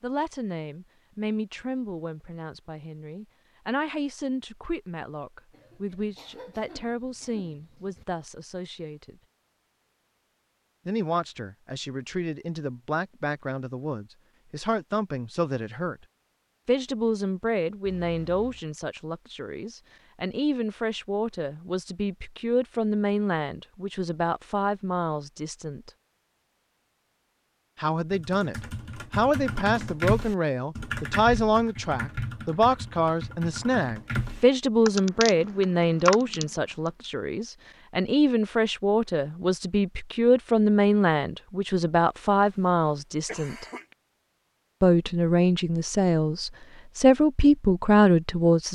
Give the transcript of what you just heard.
The latter name made me tremble when pronounced by Henry, and I hastened to quit Matlock, with which that terrible scene was thus associated. Then he watched her as she retreated into the black background of the woods, his heart thumping so that it hurt. Vegetables and bread, when they indulged in such luxuries, and even fresh water, was to be procured from the mainland, which was about 5 miles distant. How had they done it? How had they passed the broken rail, the ties along the track, the boxcars, and the snag? Vegetables and bread, when they indulged in such luxuries, and even fresh water, was to be procured from the mainland, which was about 5 miles distant. Boat and arranging the sails, several people crowded towards the